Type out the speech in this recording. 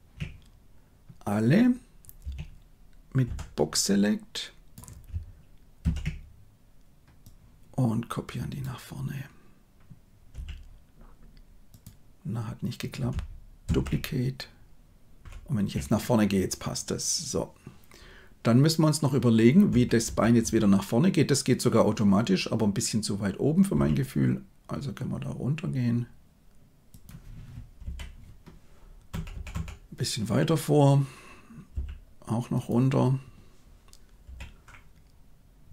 alle mit Box Select und kopieren die nach vorne. Na, hat nicht geklappt. Duplicate. Und wenn ich jetzt nach vorne gehe, jetzt passt das. So. Dann müssen wir uns noch überlegen, wie das Bein jetzt wieder nach vorne geht. Das geht sogar automatisch, aber ein bisschen zu weit oben für mein Gefühl. Also können wir da runter gehen. Ein bisschen weiter vor. Auch noch runter.